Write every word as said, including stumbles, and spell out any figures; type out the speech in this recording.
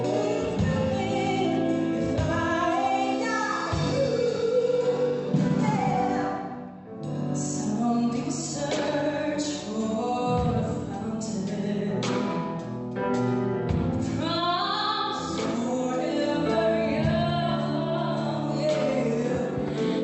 (no speech)